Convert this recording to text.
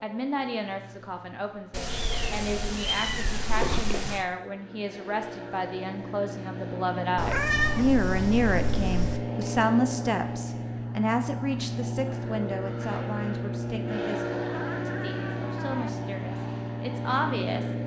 At midnight he unearths the coffin, opens it, and is in the act of detaching the hair when he is arrested by the unclosing of the beloved eyes. Nearer and nearer it came, with soundless steps, and as it reached the 6th window its outlines were distinctly visible. These are so mysterious. It's obvious